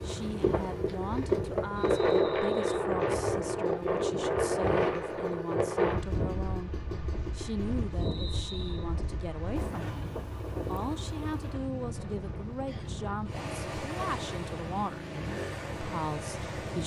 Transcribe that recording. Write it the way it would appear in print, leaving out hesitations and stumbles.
She had wanted to ask the biggest frog's sister what she should say if anyone said to her alone. She knew that if she wanted to get away from him, all she had to do was to give a great jump and splash into the water. Hals, he